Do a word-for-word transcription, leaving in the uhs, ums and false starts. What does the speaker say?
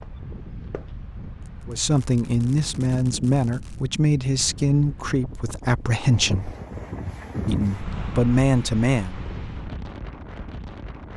There was something in this man's manner which made his skin creep with apprehension. Beaten, but man to man.